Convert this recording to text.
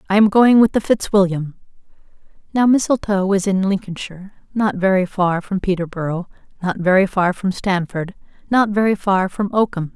I am going with the Fitzwilliam." Now Mistletoe was in Lincolnshire, not very far from Peterborough, not very far from Stamford, not very far from Oakham.